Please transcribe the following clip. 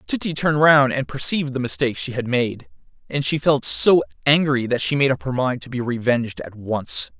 Tutti turned round and perceived the mistake she had made, and she felt so angry that she made up her mind to be revenged at once.